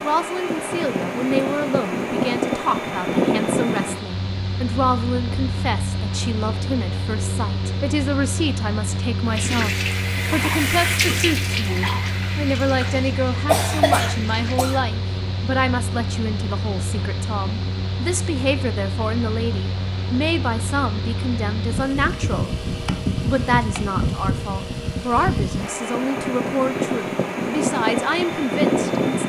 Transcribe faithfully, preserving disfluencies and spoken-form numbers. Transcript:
Rosalind and Celia, when they were alone, began to talk about the handsome wrestler, and Rosalind confessed that she loved him at first sight. It is a receipt I must take myself, for to confess the truth to you, I never liked any girl half so much in my whole life. But I must let you into the whole secret, Tom. This behavior, therefore, in the lady may by some be condemned as unnatural. But that is not our fault, for our business is only to report truth. Besides, I am convinced,